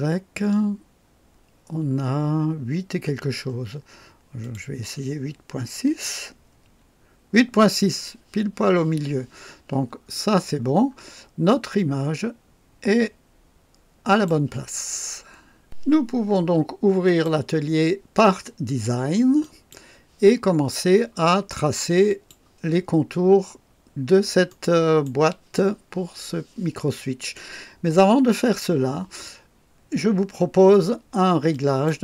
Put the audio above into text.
on a 8 et quelque chose. Je vais essayer 8.6. 8.6, pile poil au milieu. Donc ça c'est bon. Notre image est à la bonne place. Nous pouvons donc ouvrir l'atelier Part Design et commencer à tracer les contours de cette boîte pour ce micro switch. Mais avant de faire cela, je vous propose un réglage